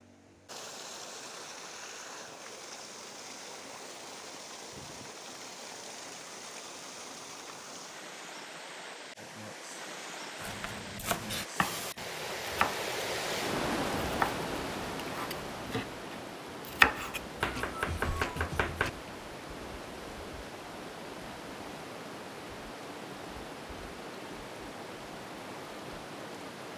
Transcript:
(no speech)